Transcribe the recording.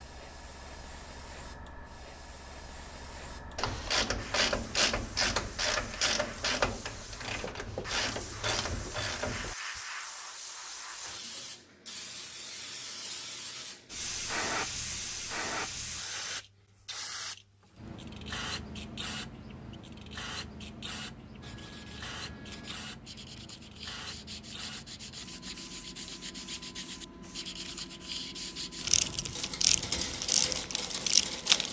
(no speech)